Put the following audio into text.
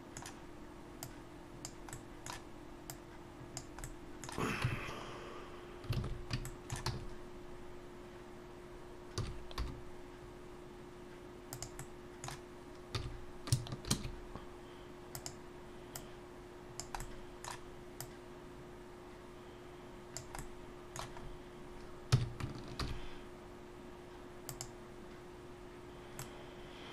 (no speech)